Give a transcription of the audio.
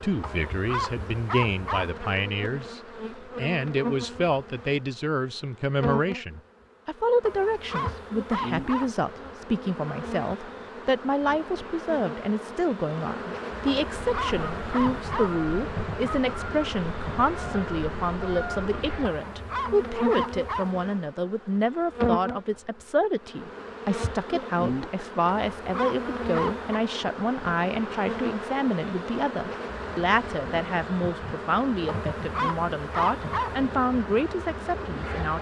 2 victories had been gained by the pioneers, and it was felt that they deserved some commemoration. I followed the directions with the happy result, speaking for myself, that my life was preserved and is still going on. The exception proves the rule is an expression constantly upon the lips of the ignorant, who parrot it from one another with never a thought of its absurdity. I stuck it out as far as ever it would go, and I shut one eye and tried to examine it with the other, the latter that have most profoundly affected modern thought and found greatest acceptance in our